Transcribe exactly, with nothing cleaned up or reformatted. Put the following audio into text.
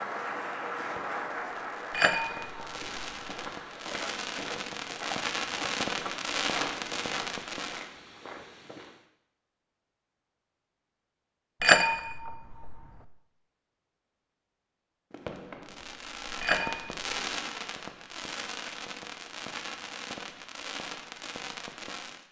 (no speech)